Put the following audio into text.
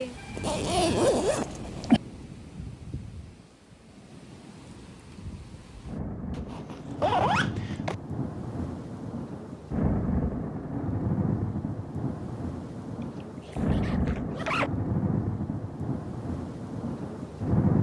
(no speech)